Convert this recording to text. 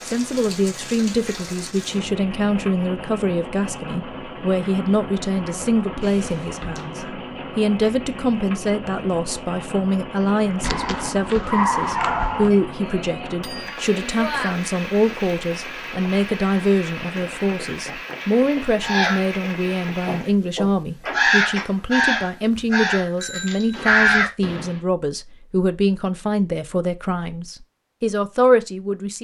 Sensible of the extreme difficulties which he should encounter in the recovery of Gascony, where he had not retained a single place in his hands, he endeavoured to compensate that loss by forming alliances with several princes who, he projected, should attack France on all quarters and make a diversion of her forces. More impression was made on Guienne by an English army, which he completed by emptying the jails of many thousand thieves and robbers who had been confined there for their crimes. His authority would receive